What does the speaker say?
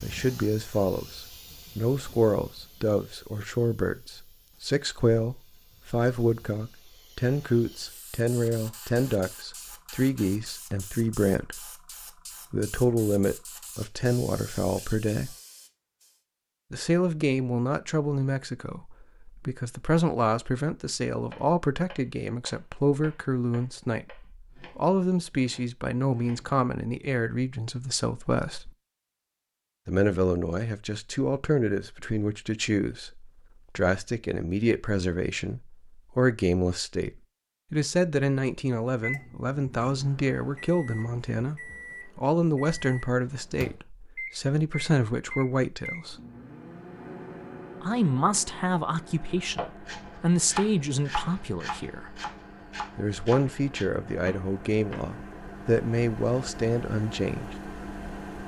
They should be as follows: no squirrels, doves, or shorebirds, 6 quail, 5 woodcock, 10 coots, 10 rail, 10 ducks, 3 geese, and 3 brant, with a total limit of 10 waterfowl per day. The sale of game will not trouble New Mexico, because the present laws prevent the sale of all protected game except plover, curlew, and snipe, all of them species by no means common in the arid regions of the Southwest. The men of Illinois have just 2 alternatives between which to choose: drastic and immediate preservation, or a gameless state. It is said that in 1911, 11,000 deer were killed in Montana, all in the western part of the state, 70% of which were whitetails. I must have occupation, and the stage isn't popular here. There is one feature of the Idaho game law that may well stand unchanged.